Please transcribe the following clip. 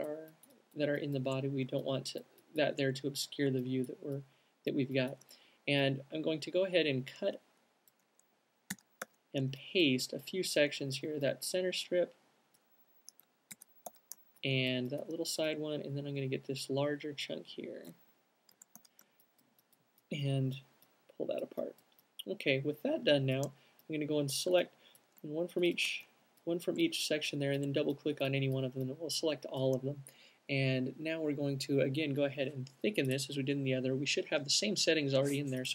are in the body. We don't want that there to obscure the view that we've got. And I'm going to go ahead and cut and paste a few sections here, that center strip and that little side one, and then I'm going to get this larger chunk here and pull that apart. Okay, with that done now, I'm going to go and select one from each section there, and then double click on any one of them, and we'll select all of them. And now we're going to again go ahead and thicken this as we did in the other. We should have the same settings already in there. So